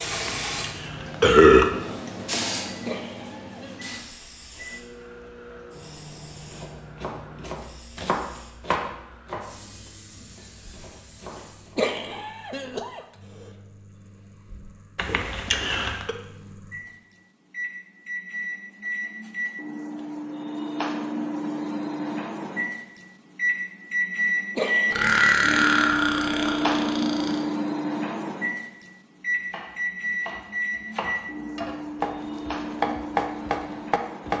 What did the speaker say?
(no speech)